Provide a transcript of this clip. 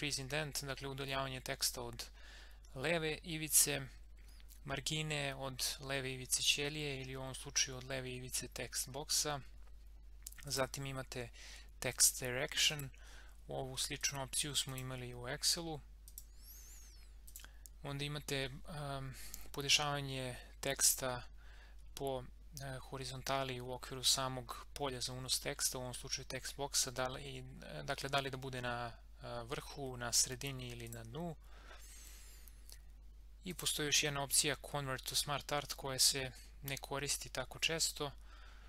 prezident, dakle udaljavanje teksta od leve ivice margine, od leve ivice ćelije ili u ovom slučaju od leve ivice text boksa. Zatim imate text direction, ovu sličnu opciju smo imali u Excelu. Onda imate podešavanje teksta po horizontali u okviru samog polja za unos teksta, u ovom slučaju text boksa, dakle da li da bude na vrhu, na sredini ili na dnu. I postoji još jedna opcija Convert to Smart Art koja se ne koristi tako često.